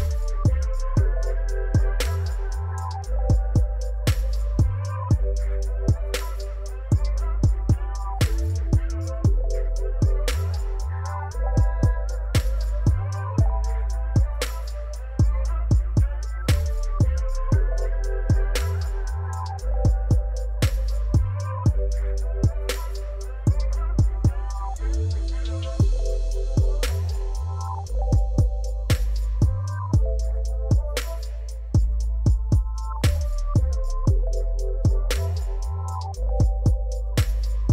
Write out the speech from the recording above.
(no speech)